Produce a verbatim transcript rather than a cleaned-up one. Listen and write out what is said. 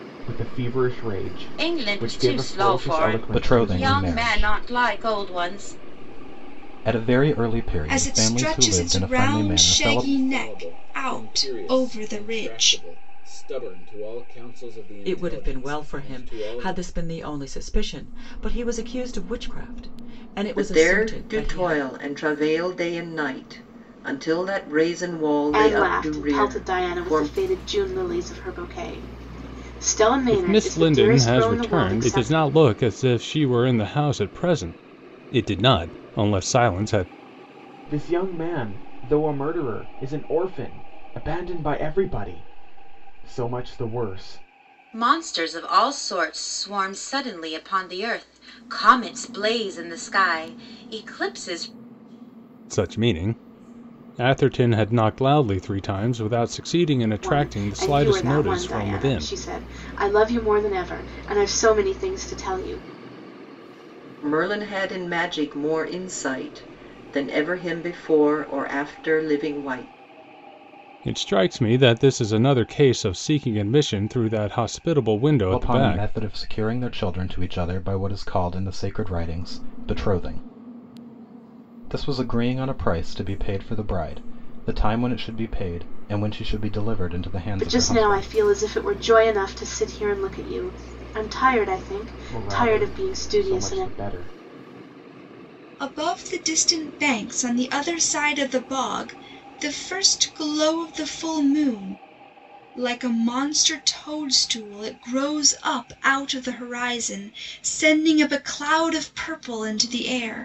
with a feverish rage, England which gave too slow for betrothing young men aren't like old ones. At a very early period, as it families stretches who lived its in a round, manner shaggy neck out over the ridge. It would have been well for him had this been the only suspicion, but he was accused of witchcraft, and it was but asserted there do toil and travail day and night, until that brazen wall they up do rear. Anne laughed and pelted Diana with the faded June lilies of her bouquet. Stella Maynard if Miss Linden has returned, it does not look as if she were in the house at present. It did not, unless Silence had... This young man, though a murderer, is an orphan, abandoned by everybody. So much the worse. Monsters of all sorts swarm suddenly upon the earth. Comets blaze in the sky. Eclipses... Such meaning. Atherton had knocked loudly three times without succeeding in attracting the slightest notice from Diana, within. She said, I love you more than ever, and I've so many things to tell you. Merlin had in magic more insight than ever him before or after living white. It strikes me that this is another case of seeking admission through that hospitable window at the back. Upon a method of securing their children to each other by what is called in the sacred writings, betrothing. This was agreeing on a price to be paid for the bride, the time when it should be paid, and when she should be delivered into the hands but of her husband. Just now I feel as if it were joy enough to sit here and look at you. I'm tired, I think. Well, tired of being studious so much in it. Better. Above the distant banks on the other side of the bog, the first glow of the full moon, like a monster toadstool, it grows up out of the horizon, sending up a cloud of purple into the air.